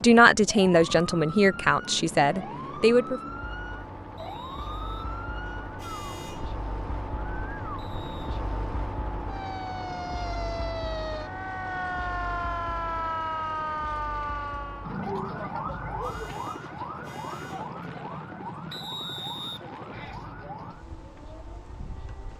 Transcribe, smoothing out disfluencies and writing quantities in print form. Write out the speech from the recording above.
"Do not detain those gentlemen here, Count," she said. "They would prefer..."